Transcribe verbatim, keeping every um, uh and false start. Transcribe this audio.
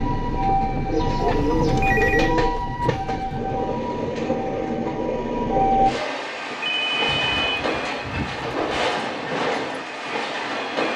(no speech)